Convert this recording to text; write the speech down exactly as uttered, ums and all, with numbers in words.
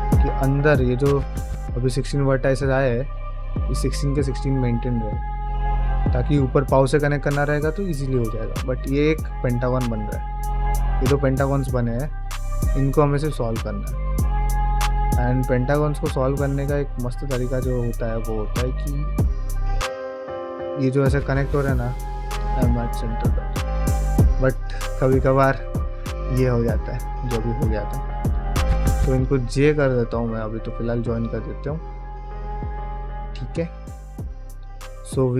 कि अंदर ये जो अभी सिक्सटीन वर्टाइसेस आए हैं, ये सिक्सटीन के सिक्सटीन मेंटेन रहे, ताकि ऊपर पाव से कनेक्ट करना रहेगा तो इजीली हो जाएगा। बट ये एक पेंटागन बन रहा है, ये दो पेंटागन्स बने हैं, इनको हमें सिर्फ सॉल्व करना है। एंड पेंटागन्स को सॉल्व करने का एक मस्त तरीका जो होता है वो होता है कि ये जो ऐसे कनेक्ट हो रहा है ना, आई एम एट सेंटर पर, बट कभी कभार ये हो जाता है जो भी हो गया था, तो इनको जे कर देता हूँ मैं अभी, तो फिलहाल ज्वाइन कर देता हूँ, ठीक है। सो